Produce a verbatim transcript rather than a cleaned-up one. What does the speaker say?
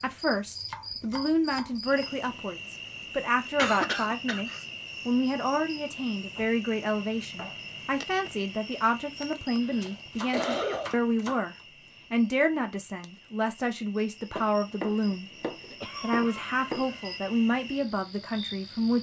At first, the balloon mounted vertically upwards, but after about five minutes, when we had already attained a very great elevation, I fancied that the objects on the plain beneath began to where we were, and dared not descend lest I should waste the power of the balloon; but I was half hopeful that we might be above the country from which